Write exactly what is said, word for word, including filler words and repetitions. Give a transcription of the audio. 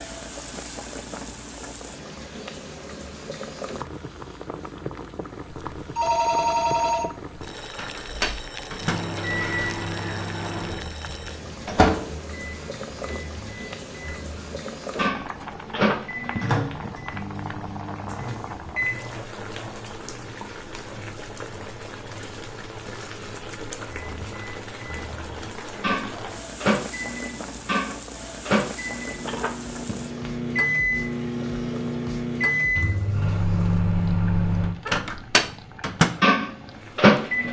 (no speech)